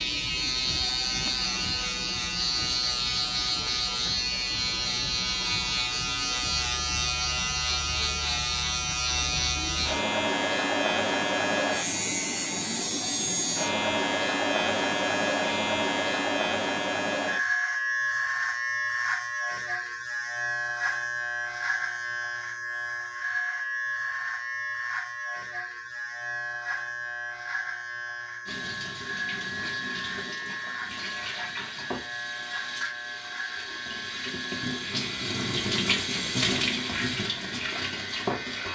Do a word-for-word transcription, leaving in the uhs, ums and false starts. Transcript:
(no speech)